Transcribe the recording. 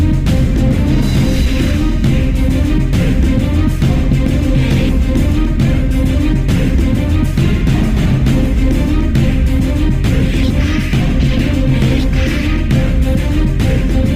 (no speech)